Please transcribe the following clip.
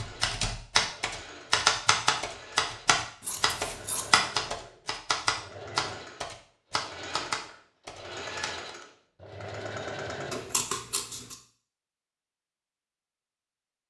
(no speech)